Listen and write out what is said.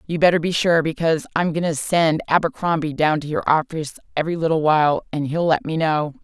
You better be sure, because I'm going to send Abercrombie down to your office every little while, and he'll let me know.